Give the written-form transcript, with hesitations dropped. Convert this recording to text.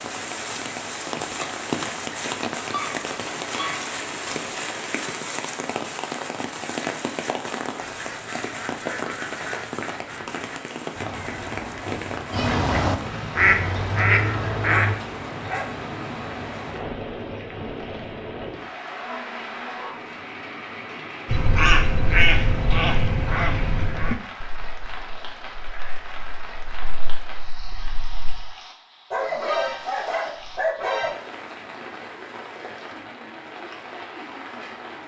(no speech)